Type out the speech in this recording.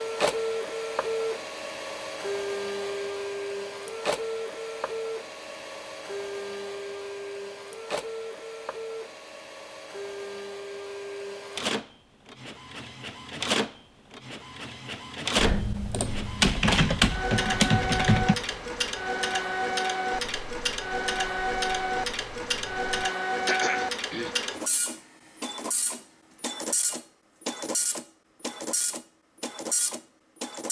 (no speech)